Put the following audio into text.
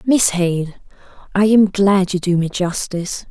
Miss Hale, I am glad you do me justice.